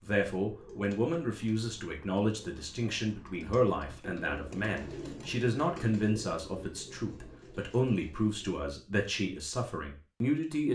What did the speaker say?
Therefore, when woman refuses to acknowledge the distinction between her life and that of man, she does not convince us of its truth, but only proves to us that she is suffering. Nudity